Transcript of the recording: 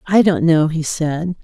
"I don't know," he said.